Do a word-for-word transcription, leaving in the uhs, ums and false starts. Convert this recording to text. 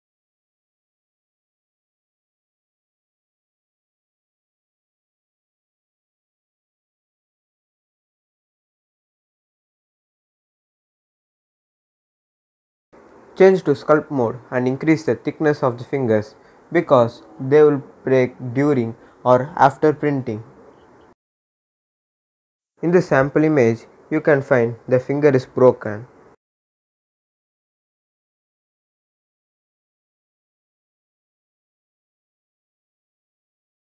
Change to sculpt mode and increase the thickness of the fingers because they will break during or after printing. In the sample image, you can find the finger is broken.